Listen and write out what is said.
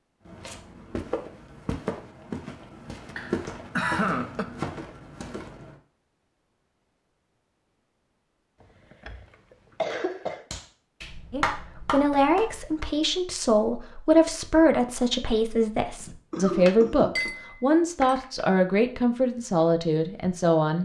When Alaric's impatient soul would have spurred at such a pace as this. It's a favorite book. One's thoughts are a great comfort in solitude, and so on.